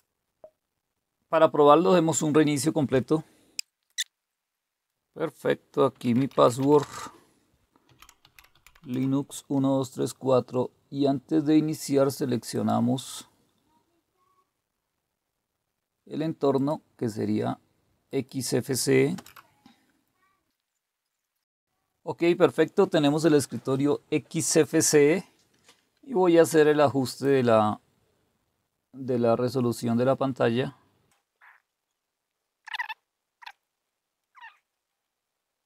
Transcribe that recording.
Para probarlo demos un reinicio completo. Perfecto, aquí mi password Linux 1234 y antes de iniciar seleccionamos el entorno que sería XFCE. Ok, perfecto, tenemos el escritorio XFCE y voy a hacer el ajuste de la resolución de la pantalla.